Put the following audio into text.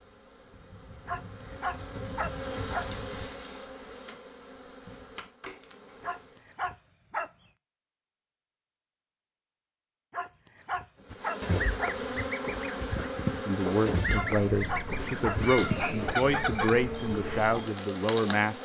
The works of writer Clifford Roach employed to brace in the shrouds of the lower mast